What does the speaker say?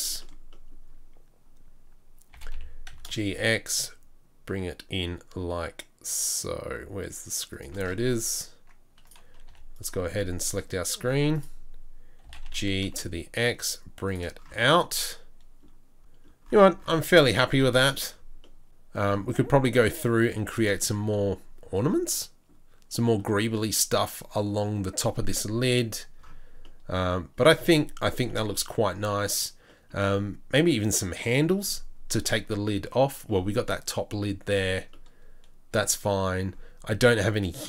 GX, bring it in like so. Where's the screen? There it is. Let's go ahead and select our screen. G to the X, bring it out. You know what? I'm fairly happy with that. We could probably go through and create some more ornaments, some more greebly stuff along the top of this lid. But I think that looks quite nice. Maybe even some handles to take the lid off. Well, we got that top lid there. That's fine. I don't have any